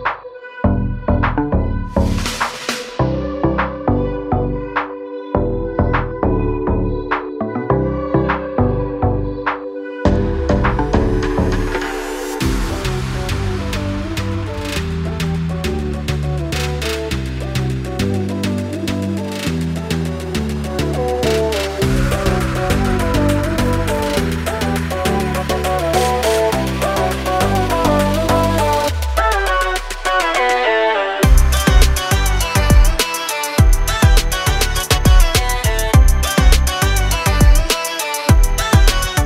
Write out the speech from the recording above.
(no speech)